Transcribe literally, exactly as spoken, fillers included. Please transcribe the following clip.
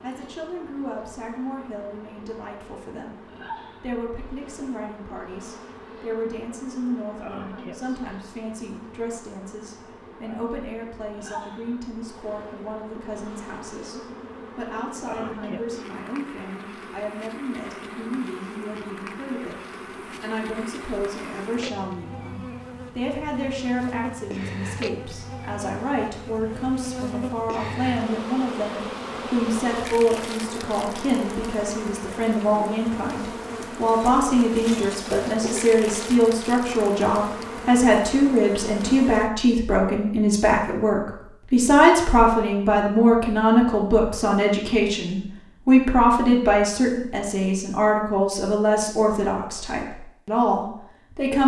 As the children grew up, Sagamore Hill remained delightful for them. There were picnics and riding parties. There were dances in the north room, uh, yes. sometimes fancy dress dances, and open-air plays on the green tennis court of one of the cousins' houses. But outside uh, the members yes. of my own family, I have never met a human being who had even heard of it, and I don't suppose I ever shall meet one. They have had their share of accidents and escapes. As I write, word comes from a far-off land that one of them, whom Seth Bullock used to call kin because he was the friend of all mankind, while bossing a dangerous but necessary steel structural job, has had two ribs and two back teeth broken and is back at work. Besides profiting by the more canonical books on education, we profited by certain essays and articles of a less orthodox type. At all, they come